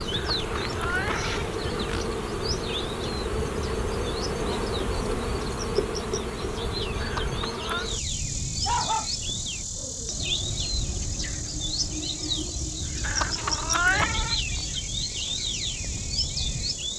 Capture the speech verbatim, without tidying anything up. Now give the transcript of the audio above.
(no speech)